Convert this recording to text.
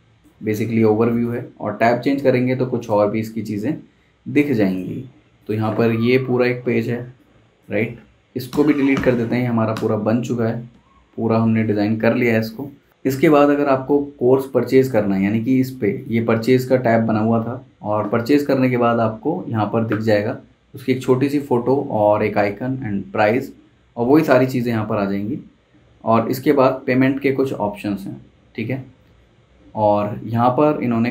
Basically overview है, और tab change करेंगे तो कुछ और भी इसकी चीज़ें दिख जाएंगी। तो यहाँ पर ये पूरा एक पेज है, राइट। इसको भी डिलीट कर देते हैं, हमारा पूरा बन चुका है, पूरा हमने डिज़ाइन कर लिया है इसको। इसके बाद अगर आपको कोर्स परचेज़ करना है, यानी कि इस पे ये परचेज़ का टैब बना हुआ था, और परचेज़ करने के बाद आपको यहाँ पर दिख जाएगा उसकी एक छोटी सी फ़ोटो और एक आइकन एंड प्राइस, और वही सारी चीज़ें यहाँ पर आ जाएंगी। और इसके बाद पेमेंट के कुछ ऑप्शंस हैं, ठीक है। और यहाँ पर इन्होंने